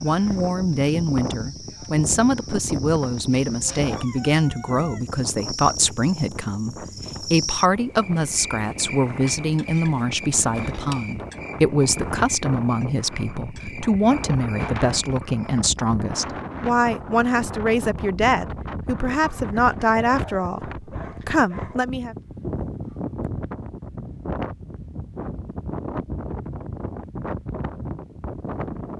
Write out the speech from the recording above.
One warm day in winter, when some of the pussy willows made a mistake and began to grow because they thought spring had come, a party of muskrats were visiting in the marsh beside the pond. It was the custom among his people to want to marry the best-looking and strongest. Why, one has to raise up your dead, who perhaps have not died after all. Come, let me have...